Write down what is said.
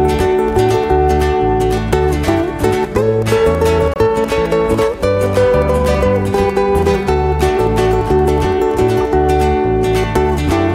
(no speech)